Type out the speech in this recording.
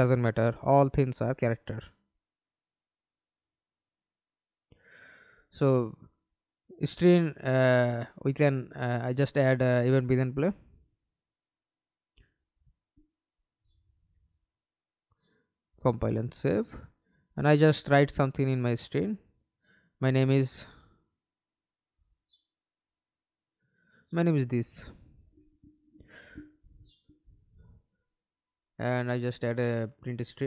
doesn't matter, all things are character. So string we can I just add event begin play. Compile and save, and I just write something in my string. My name is this, and I just add a print string.